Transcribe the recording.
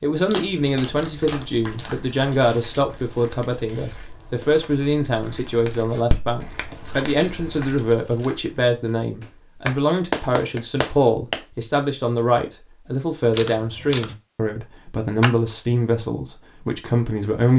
It was on the evening of the 25th of June that the jangada stopped before Tabatinga, the first Brazilian town situated on the left bank, at the entrance of the river of which it bears the name, and belonging to the parish of St. Paul, established on the right, a little further downstream, by the numberless steam vessels, which companies were only